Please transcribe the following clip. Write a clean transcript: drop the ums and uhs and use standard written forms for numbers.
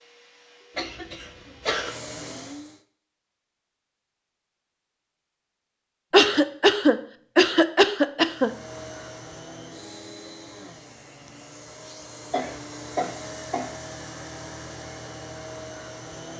(no speech)